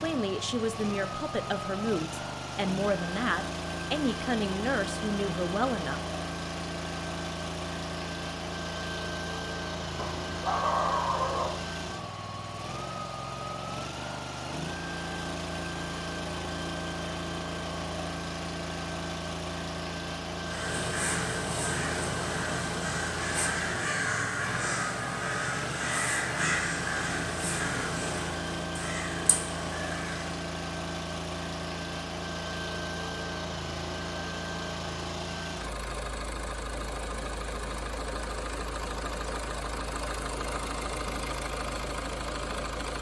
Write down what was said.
Plainly, she was the mere puppet of her moods, and more than that, any cunning nurse who knew her well enough.